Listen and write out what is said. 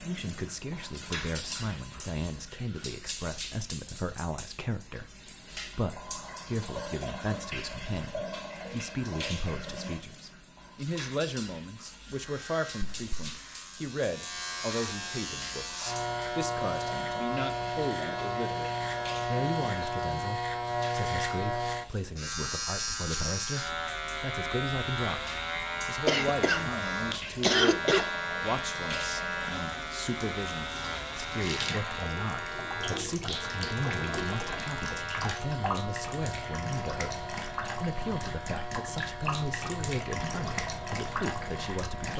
Lucian could scarcely forbear smiling at Diana's candidly expressed estimate of her ally's character, but, fearful of giving offense to his companion, he speedily composed his features. In his leisure moments, which were far from frequent, he read, although he hated books. This caused him to be not wholly illiterate. "There you are, Mr. Denzil," said Miss Greaves, placing this work of art before the barrister. "That's as good as I can draw." His whole life hung on those 2 words, watchfulness and supervision. Sirius looked and nod, but secrets endangering the most capital of a family in the square were new to her. An appeal to the fact that such families still lived in harmony was a proof that she was to be